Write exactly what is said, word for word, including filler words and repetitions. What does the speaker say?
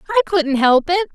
I couldn't help it.